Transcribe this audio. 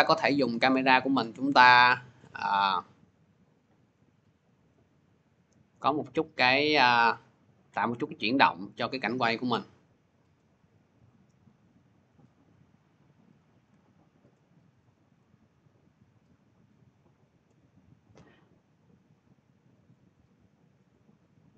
có thể dùng camera của mình, chúng ta có một chút cái tạo một chút cái chuyển động cho cái cảnh quay của mình.